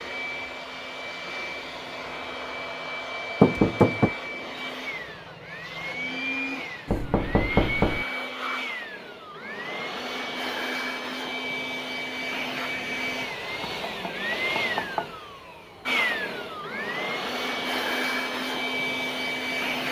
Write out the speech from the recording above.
(no speech)